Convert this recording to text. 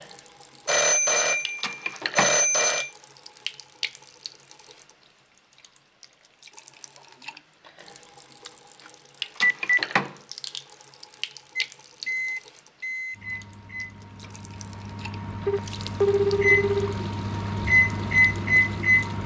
(no speech)